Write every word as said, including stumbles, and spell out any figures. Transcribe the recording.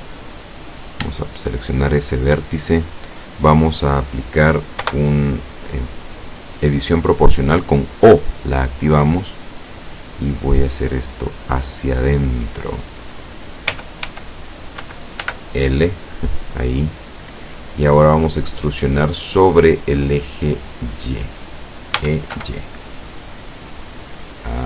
Vamos a seleccionar ese vértice. Vamos a aplicar un eh, edición proporcional con O, la activamos y voy a hacer esto hacia adentro. L, ahí. Y ahora vamos a extrusionar sobre el eje Y. E, Y.